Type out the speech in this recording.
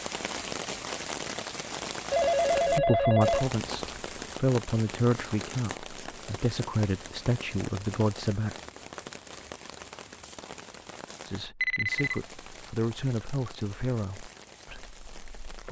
People from my province fell upon the territory Ka and desecrated the statue of the god Sabat in secret for the return of health to the pharaoh.